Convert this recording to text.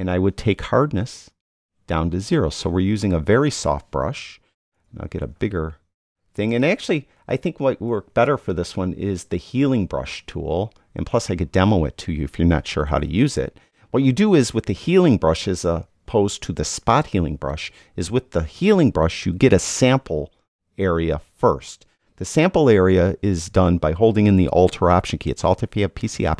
and I would take hardness down to 0. So we're using a very soft brush. And I'll get a bigger thing. And actually, I think what would work better for this one is the healing brush tool. And plus, I could demo it to you if you're not sure how to use it. What you do is with the healing brush, as opposed to the spot healing brush, is with the healing brush, you get a sample area first. The sample area is done by holding in the Alt or Option key. It's Alt if you have PC, Option